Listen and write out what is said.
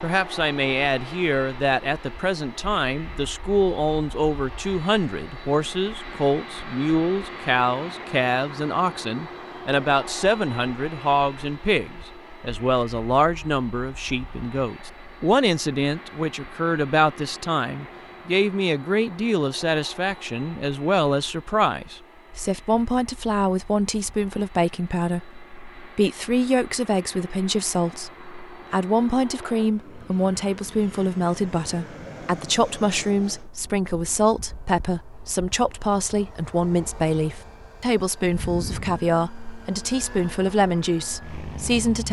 Perhaps I may add here that at the present time, the school owns over 200 horses, colts, mules, cows, calves, and oxen, and about 700 hogs and pigs, as well as a large number of sheep and goats. One incident which occurred about this time gave me a great deal of satisfaction as well as surprise. Sift 1 pint of flour with 1 teaspoonful of baking powder. Beat 3 yolks of eggs with a pinch of salt. Add 1 pint of cream and 1 tablespoonful of melted butter. Add the chopped mushrooms, sprinkle with salt, pepper, some chopped parsley and 1 minced bay leaf. Tablespoonfuls of caviar and a teaspoonful of lemon juice. Season to taste.